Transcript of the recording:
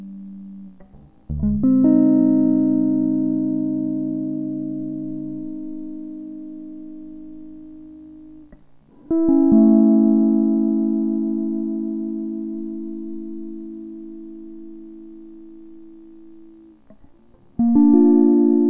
(no speech)